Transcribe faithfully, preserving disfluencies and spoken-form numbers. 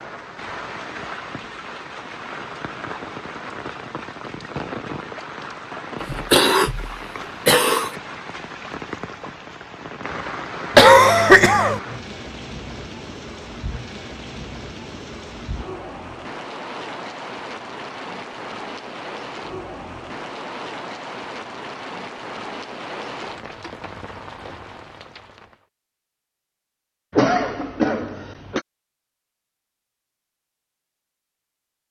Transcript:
(no speech)